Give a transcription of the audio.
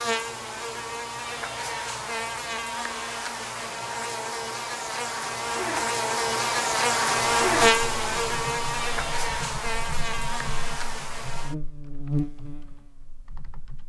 (no speech)